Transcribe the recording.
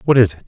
What is it?